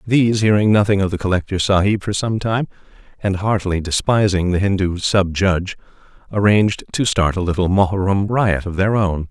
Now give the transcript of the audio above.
These, hearing nothing of the Collector Sahib for some time, and heartily despising the Hindu sub-judge, arranged to start a little Moharram riot of their own.